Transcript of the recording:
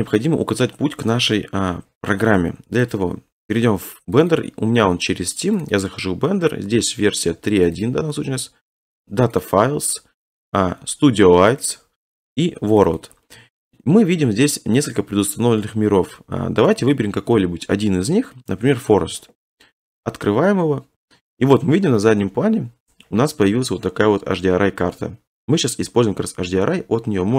необходимо указать путь к нашей программе. Для этого перейдем в Blender. У меня он через Steam. Я захожу в Blender. Здесь версия 3.1 в данном случае у нас. Data Files, Studio Lights и World. Мы видим здесь несколько предустановленных миров. Давайте выберем какой-нибудь один из них, например, Forest. Открываем его. И вот мы видим на заднем плане у нас появилась вот такая вот HDRI карта. Мы сейчас используем как раз HDRI, от нее